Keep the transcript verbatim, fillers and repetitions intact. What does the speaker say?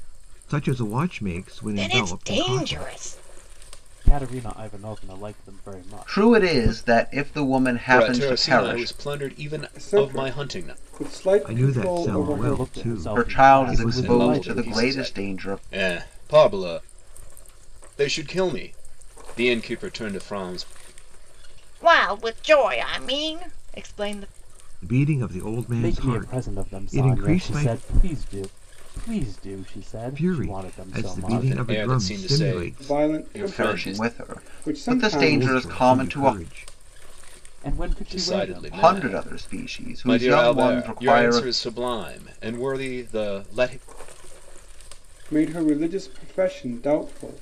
such as a watch makes when then enveloped in cotton. It's dangerous. Katerina Ivanovna liked them very much. True it is that if the woman happens to perish, I was plundered even of my hunting. I knew that cell well, too. Her child is exposed to the greatest danger. Eh, parbleu. They should kill me. The innkeeper turned to Franz. Wild with joy, I mean, explained the... the beating of the old man's Make heart. Me a present of them, Sonia. It increased she my... said, please do. Please do, she said. Fury, she wanted them as so the beating of the drum stimulates violent perishing with her. But this danger is common to a and when could she hundred other species, whose young Albert, ones require... Your answer is sublime, and worthy the let... made her religious profession doubtful.